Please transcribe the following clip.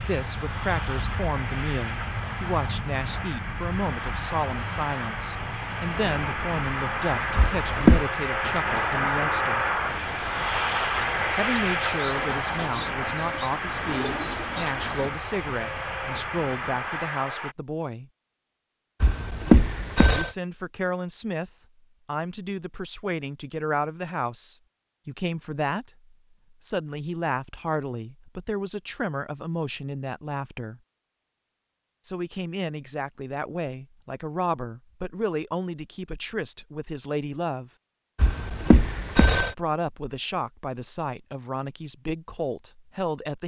This, with crackers, formed the meal. He watched Nash eat for a moment of solemn silence, and then the foreman looked up to catch a meditative chuckle from the youngster. Having made sure that his mouth was not off his feed, Nash rolled a cigarette and strolled back to the house with the boy. "You send for Carolyn Smith? I'm to do the persuading to get her out of the house." "You came for that?" Suddenly he laughed heartily, but there was a tremor of emotion in that laughter. "So he came in exactly that way, like a robber, but really only to keep a tryst with his lady love." Brought up with a shock by the sight of Ronicky's big colt, held at the